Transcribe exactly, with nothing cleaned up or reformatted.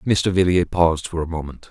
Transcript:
Mister Villiers paused for a moment.